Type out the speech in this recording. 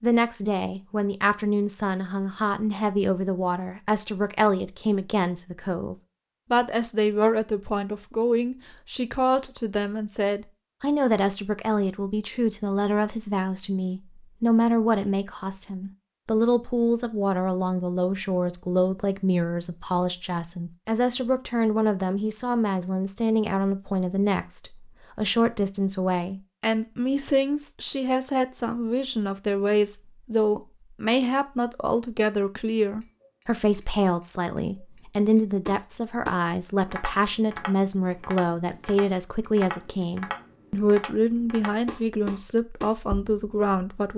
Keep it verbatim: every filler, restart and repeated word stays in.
The next day, when the afternoon sun hung hot and heavy over the water, Esterbrook Elliott came again to the cove. But as they were at the point of going, she called to them and said, "I know that Esterbrook Elliott will be true to the letter of his vows to me, no matter what it may cost him." The little pools of water along the low shores glowed like mirrors of polished jacinth. As Esterbrook turned one of them he saw Magdalen standing out on the point of the next, a short distance away. "And methinks she has had some vision of their ways, though mayhap not altogether clear." Her face paled slightly, and into the depths of her eyes leapt a passionate, mesmeric glow that faded as quickly as it came. Who had ridden behind Wiglund slipped off onto the ground, but